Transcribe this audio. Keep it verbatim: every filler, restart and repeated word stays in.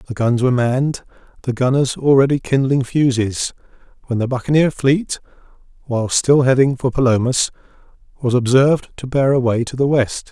The guns were manned, the gunners already kindling fuses, when the buccaneer fleet, while still heading for Palomas, was observed to bear away to the west.